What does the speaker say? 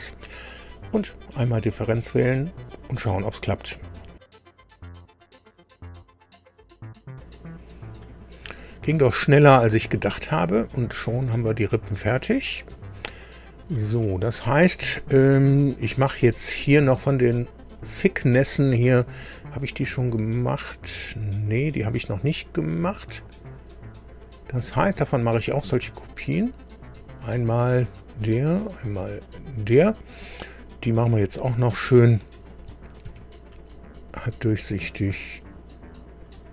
und einmal Differenz wählen und schauen, ob es klappt. Ging doch schneller, als ich gedacht habe, und schon haben wir die Rippen fertig. So, das heißt, ich mache jetzt hier noch von den Thicknessen hier, habe ich die schon gemacht? Nee, die habe ich noch nicht gemacht. Das heißt, davon mache ich auch solche Kopien. Einmal der, einmal der. Die machen wir jetzt auch noch schön halbdurchsichtig.